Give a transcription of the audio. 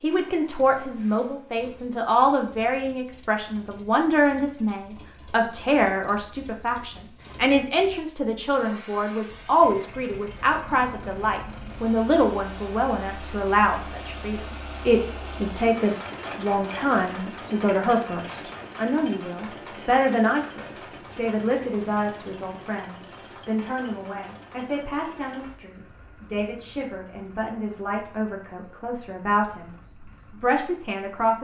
He would contort his mobile face into all the varying expressions of wonder and dismay, of terror or stupefaction, and his entrance to the children's ward was always greeted with outcries of delight when the little ones were well enough to allow of such freedom. "It 'd take a long time to go to her first. I know you will, better than I could." David lifted his eyes to his old friend's, then turned them away. As they passed down the street, David shivered and buttoned his light overcoat closer about him, brushed his hand across